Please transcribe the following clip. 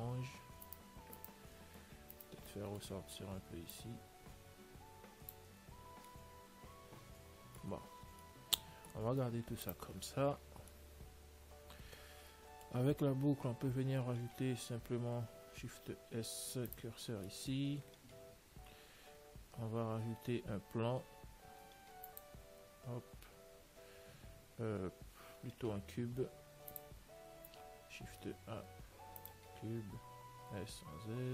Peut-être faire ressortir un peu ici. Bon. On va garder tout ça comme ça. Avec la boucle, on peut venir rajouter simplement Shift S, curseur ici. On va rajouter un plan. Hop. Plutôt un cube. Shift A, cube, S, Z.